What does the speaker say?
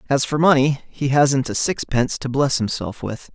As for money, he hasn't a sixpence to bless himself with.